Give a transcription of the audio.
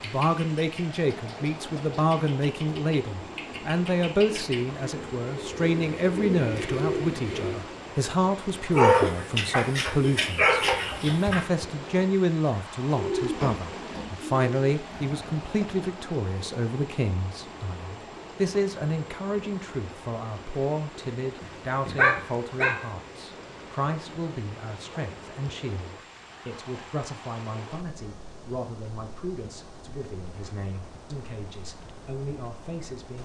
Bargain-making Jacob meets with the bargain-making Laban, and they are both seen, as it were, straining every nerve to outwit each other. His heart was purified from Sodom's pollutions. He manifested genuine love to Lot, his brother, and finally he was completely victorious over the kings. This is an encouraging truth for our poor, timid, doubting, faltering hearts. Christ will be our strength and shield. It would gratify my vanity rather than my prudence to reveal his name in cages, only our faces being